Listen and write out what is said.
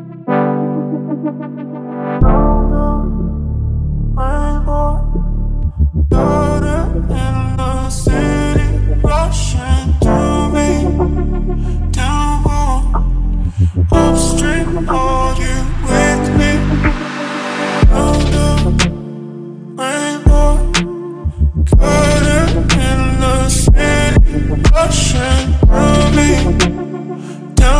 Rushing through me.